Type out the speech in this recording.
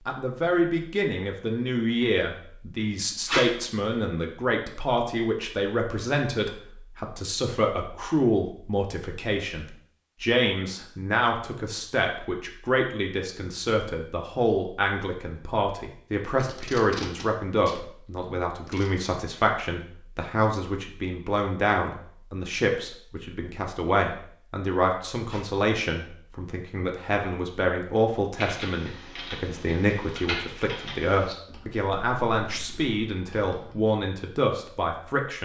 At the very beginning of the new year, these statesmen and the great party which they represented had to suffer a cruel mortification. James now took a step which greatly disconcerted the whole Anglican party. The oppressed Puritans reckoned up, not without a gloomy satisfaction, the houses which had been blown down and the ships which had been cast away, and derived some consolation from thinking that Heaven was bearing awful testimony against the iniquity which afflicted the earth. Regular avalanche speed until worn into dust by friction